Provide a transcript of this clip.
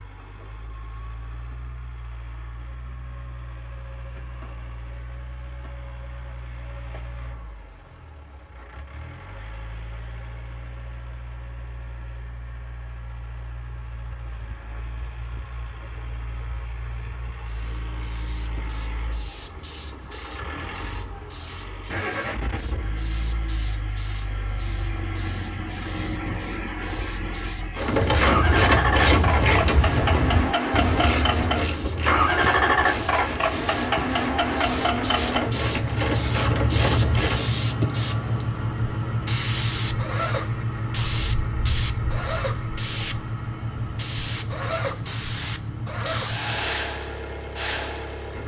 (no speech)